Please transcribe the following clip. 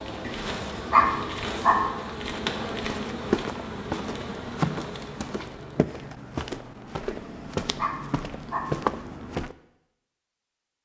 (no speech)